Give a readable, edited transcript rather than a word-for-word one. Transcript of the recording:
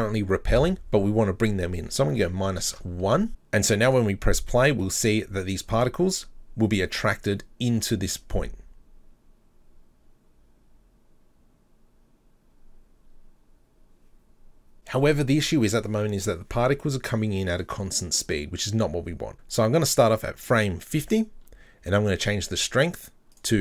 currently repelling, but we want to bring them in. So I'm going to go -1. And so now when we press play, we'll see that these particles will be attracted into this point. However, the issue is at the moment is that the particles are coming in at a constant speed, which is not what we want. So I'm going to start off at frame 50, and I'm going to change the strength